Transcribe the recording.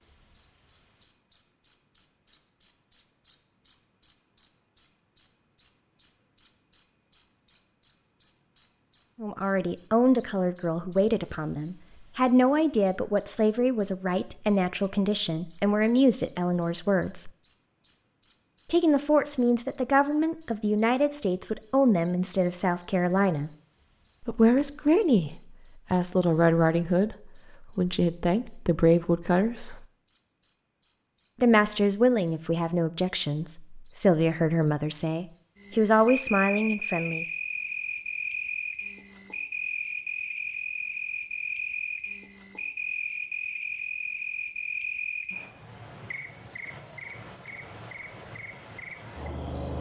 whom already owned a colored girl who waited upon them, had no idea but what slavery was a right and natural condition, and were amused at Eleanor's words. Taking the forts means that the government of the United States would own them instead of South Carolina. "But where is Granny?" asked Little Red Riding Hood, when she had thanked the brave woodcutters. "The master is willing if we have no objections," Sylvia heard her mother say. She was always smiling and friendly.